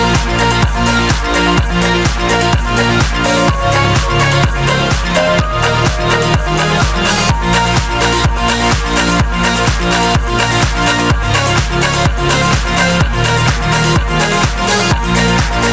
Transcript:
(no speech)